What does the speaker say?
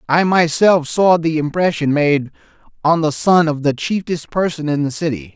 I myself saw the impression made on the son of the chiefest person in the city.